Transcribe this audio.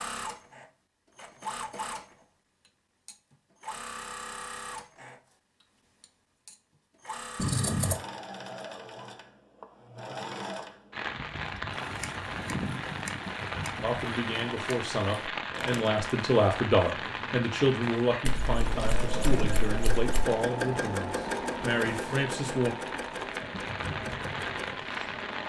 Often began before sunup and lasted till after dark, and the children were lucky to find time for schooling during the late fall and winter months. Married Frances Warren.